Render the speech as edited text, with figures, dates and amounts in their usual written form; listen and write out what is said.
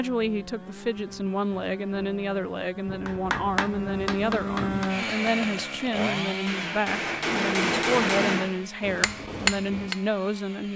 Gradually he took the fidgets in one leg, and then in the other leg, and then in one arm, and then in the other arm, and then in his chin, and then in his back, and then in his forehead, and then in his hair, and then in his nose, and then